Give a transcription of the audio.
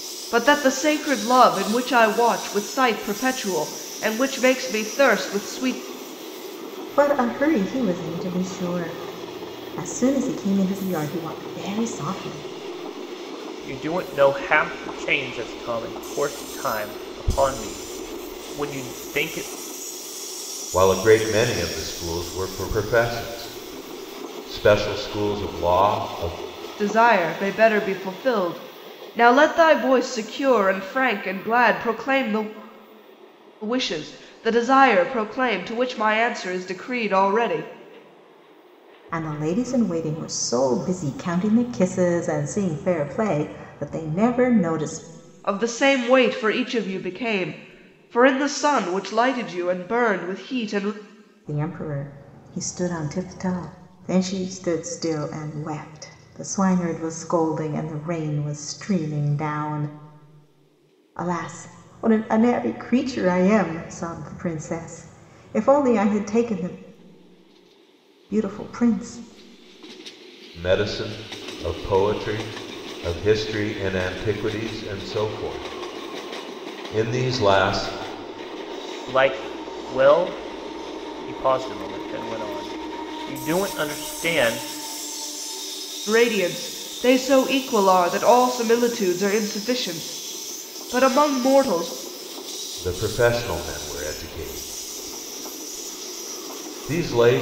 but that the sacred love in which I watch with sight perpetual, and which makes me thirst with sweet... What a hurry he was in, to be sure. As soon as he came into the yard, he walked very softly. You don't know half the change that's come in course of time upon me, when you think it... While a great many of the schools were for professors, special schools of law, of desire may better be fulfilled. Now let thy voice secure and frank and glad proclaim the wishes, the desire proclaim, to which my answer is decreed already. And the ladies in waiting were so busy counting the kisses and seeing fair play that they never noticed. Of the same weight for each of you became, for in the sun which lighted you and burned with heat and... The emperor, he stood on tiptoe. Then she stood still and wept. The swineherd was scolding and the rain was streaming down. Alas, what an unhappy creature I am, sobbed the princess. If only I had taken the beautiful prince. Medicine, of poetry, of history and antiquities, and so forth. In these last... Well, he paused a moment, then went on. You don't understand. Radiance, they so equal are that all similitudes are insufficient. But among mortals, the professional men were educated. These ladies